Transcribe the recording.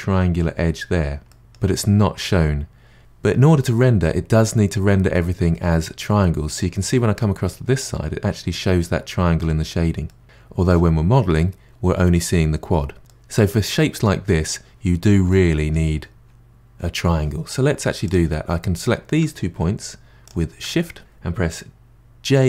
triangular edge there, but it's not shown. But in order to render, it does need to render everything as triangles. So you can see when I come across to this side, it actually shows that triangle in the shading. Although when we're modeling, we're only seeing the quad. So for shapes like this, you do really need a triangle. So let's actually do that. I can select these 2 points with Shift and press J